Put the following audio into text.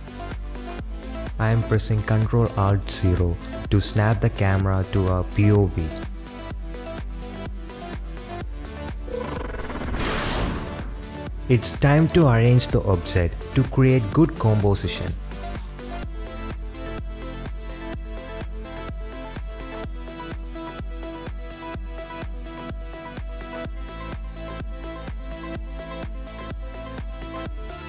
I am pressing Ctrl-Alt-0 to snap the camera to a POV. It's time to arrange the object to create good composition.